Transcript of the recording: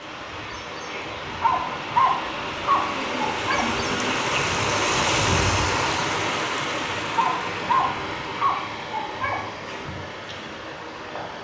(no speech)